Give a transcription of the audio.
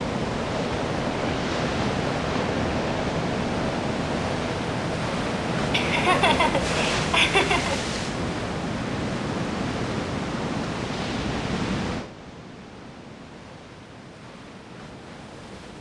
(no speech)